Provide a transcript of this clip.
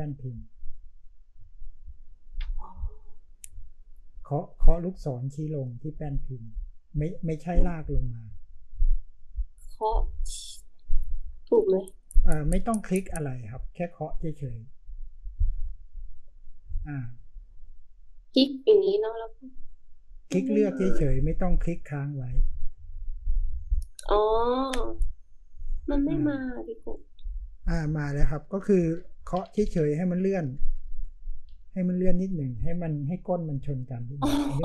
การพิมพ์เคาะลูกศรชี้ลงที่แป้นพิมพ์ไม่ใช่ลากลงมาเคาะถูกไหมไม่ต้องคลิกอะไรครับแค่เคาะเฉยๆคลิกอย่างนี้เนาะแล้วคลิกเลือกเฉยๆไม่ต้องคลิกค้างไว้มันไม่มาพี่กบมาแล้วครับก็คือเคาะเฉยๆให้มันเลื่อนนิดหนึ่งให้ก้นมันชนกัน